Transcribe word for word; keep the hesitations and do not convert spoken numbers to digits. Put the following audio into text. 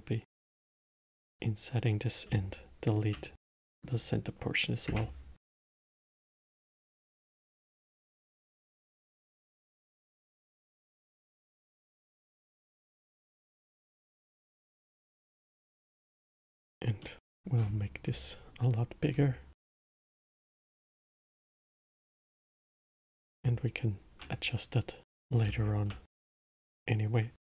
copy. In setting this int, delete the center portion as well. And we'll make this a lot bigger. And we can adjust that later on anyway.